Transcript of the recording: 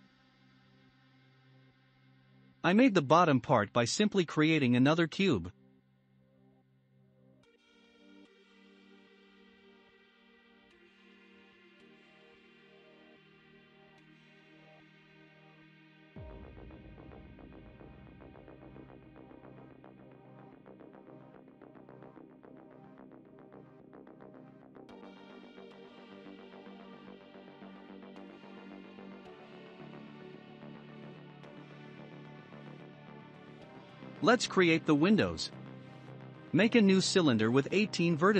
I made the bottom part by simply creating another cube. Let's create the windows. Make a new cylinder with 18 vertices.